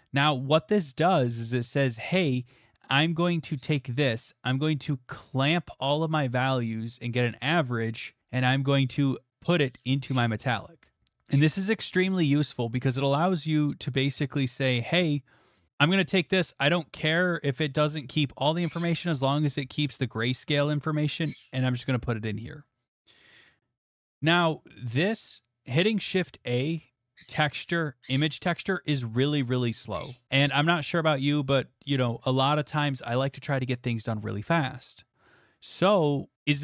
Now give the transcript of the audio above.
Now, what this does is it says, hey, I'm going to take this, I'm going to clamp all of my values and get an average, and I'm going to put it into my metallic. And this is extremely useful because it allows you to basically say, hey, I'm going to take this. I don't care if it doesn't keep all the information as long as it keeps the grayscale information, and I'm just going to put it in here. Now, this hitting Shift A image texture is really, really slow. And I'm not sure about you, but a lot of times I like to try to get things done really fast. So